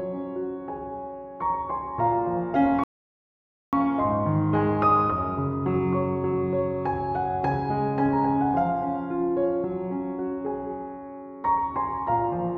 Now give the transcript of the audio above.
(no speech)